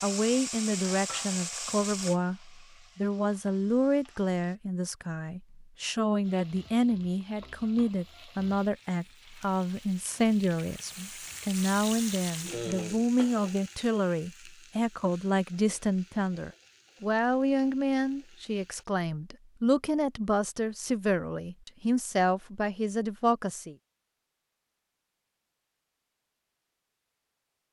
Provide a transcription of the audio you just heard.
Away in the direction of Courbevoie, there was a lurid glare in the sky, showing that the enemy had committed another act of incendiarism, and now and then the booming of artillery echoed like distant thunder. "Well, young man," she exclaimed, looking at Buster severely, himself by his advocacy,